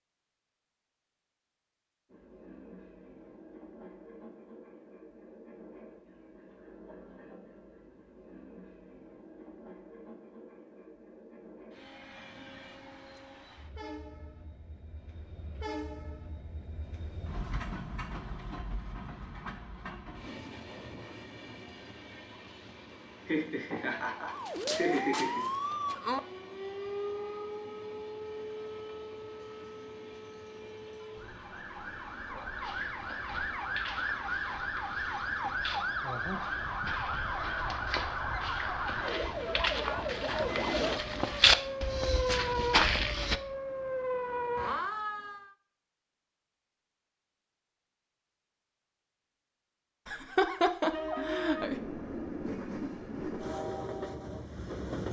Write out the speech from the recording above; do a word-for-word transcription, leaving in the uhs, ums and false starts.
Uh-huh.